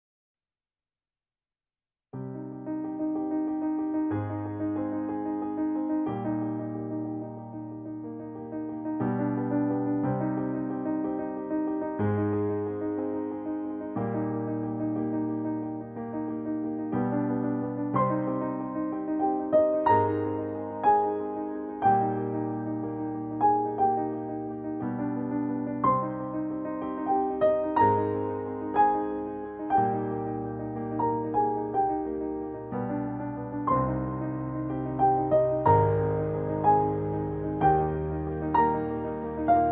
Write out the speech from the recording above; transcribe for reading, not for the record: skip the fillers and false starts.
(no speech)